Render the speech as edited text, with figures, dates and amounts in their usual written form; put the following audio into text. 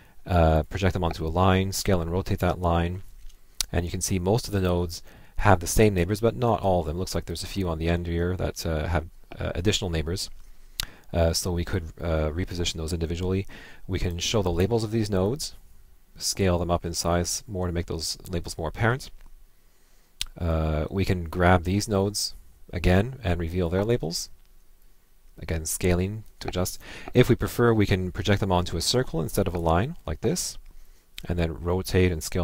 project them onto a line, scale and rotate that line, and you can see most of the nodes have the same neighbors, but not all of them. Looks like there's a few on the end here that have additional neighbors. So we could reposition those individually. We can show the labels of these nodes, scale them up in size more to make those labels more apparent. We can grab these nodes again and reveal their labels. Again, scaling to adjust. If we prefer, we can project them onto a circle instead of a line, like this, and then rotate and scale